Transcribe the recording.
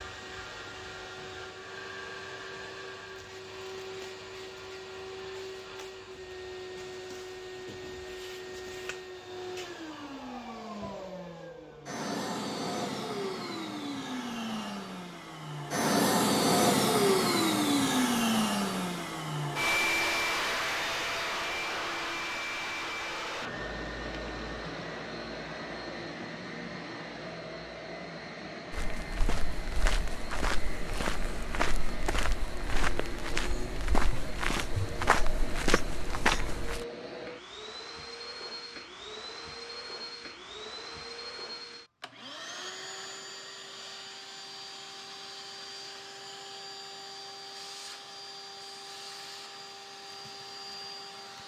(no speech)